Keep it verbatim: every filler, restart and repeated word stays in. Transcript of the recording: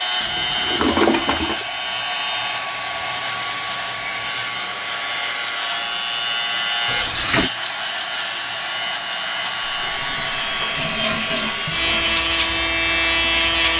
(no speech)